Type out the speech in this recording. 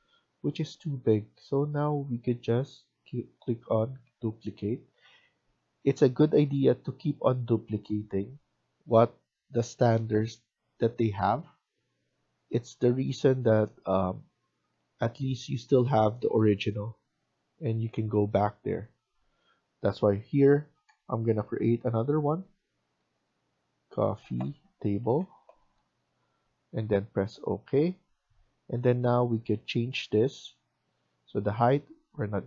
which is too big. So now we could just click on duplicate. It's a good idea to keep on duplicating what the standards that they have. It's the reason that at least you still have the original and you can go back there. That's why here I'm gonna create another one, coffee table, and then press OK. And then now we could change this. So the height, we're not